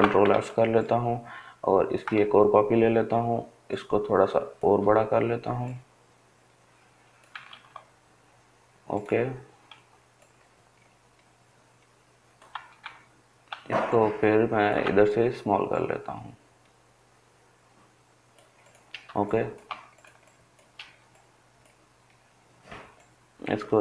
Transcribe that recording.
Ctrl+F कर लेता हूँ और इसकी एक और कॉपी ले लेता हूँ, इसको थोड़ा सा और बड़ा कर लेता हूँ। ओके, इसको फिर मैं इधर से स्मॉल कर लेता हूँ। ओके, इसको